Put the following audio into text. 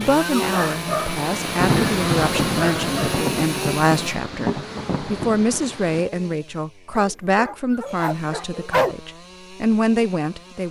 Above an hour had passed after the interruption mentioned at the end of the last chapter, before Mrs. Ray and Rachel crossed back from the farmhouse to the cottage, and when they went